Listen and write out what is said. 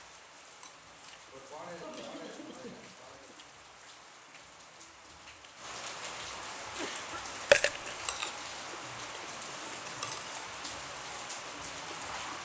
(no speech)